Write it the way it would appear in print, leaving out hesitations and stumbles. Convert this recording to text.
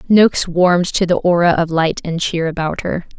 Nooks warmed to the aura of light and cheer about her.